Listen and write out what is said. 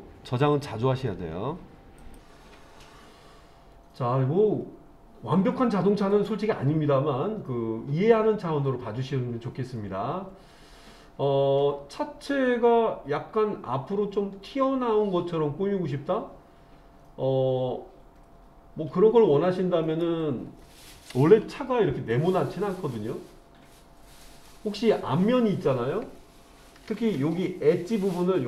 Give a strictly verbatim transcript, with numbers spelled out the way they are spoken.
저장은 자주 하셔야 돼요. 자, 뭐 완벽한 자동차는 솔직히 아닙니다만 그 이해하는 차원으로 봐주시면 좋겠습니다. 어, 차체가 약간 앞으로 좀 튀어나온 것처럼 꾸미고 싶다? 어, 뭐 그런 걸 원하신다면은 원래 차가 이렇게 네모나진 않거든요. 혹시 앞면이 있잖아요. 특히 여기 엣지 부분을